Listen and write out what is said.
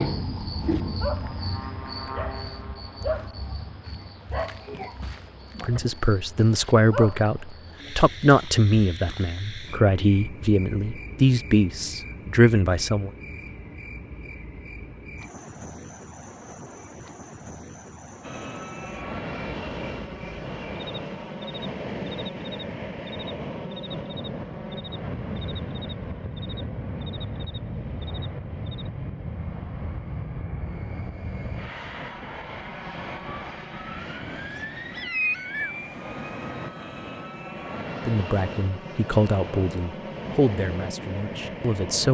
Princess pursed. Then the squire broke out. "Talk not to me of that man," cried he vehemently. "These beasts, driven by someone, in the bracken," he called out boldly. "Hold there, Master Much. Of it so